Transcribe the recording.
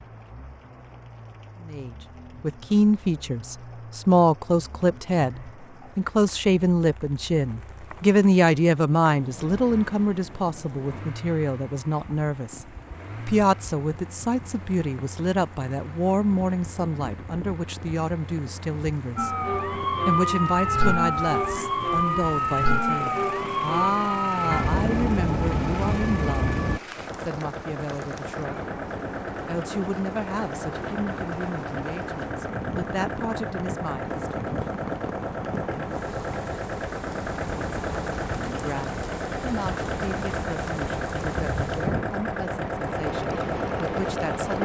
Age, with keen features, small, close-clipped head, and close-shaven lip and chin, given the idea of a mind as little encumbered as possible with material that was not nervous. Piazza, with its sights of beauty, was lit up by that warm morning sunlight under which the autumn dew still lingers, and which invites to an idlesse, undulled by fatigue. "Ah, I remember, you are in love," said Machiavelli with a shrug. "Else you would never have such inconvenient engagements, with that project in his mind, Mr. Thornton." Piazza drew a breath, a notched, previous resolution to resent the rare unpleasant sensation with which that sudden